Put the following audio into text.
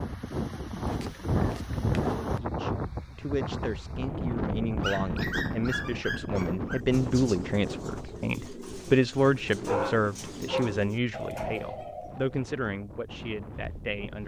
to which their scanty remaining belongings and Miss Bishop's woman had been duly transferred. But his lordship observed that she was unusually pale, though considering what she had that day undergone.